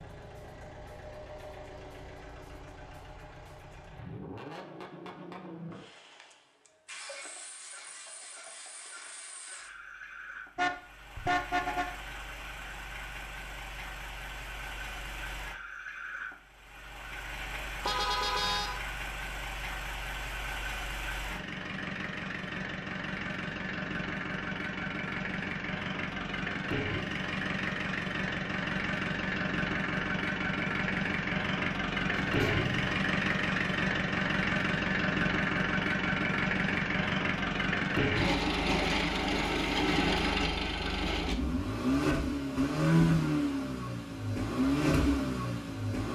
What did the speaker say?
(no speech)